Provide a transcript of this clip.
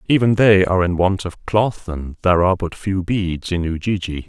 Even they are in want of cloth, and there are but few beads in Ujiji.